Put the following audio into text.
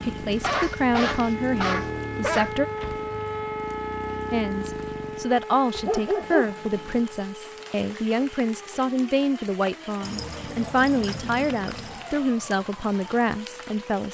She placed the crown upon her head, the sceptre in her hands, so that all should take her for the Princess. The young Prince sought in vain for the white fawn, and finally, tired out, threw himself upon the grass and fell asleep.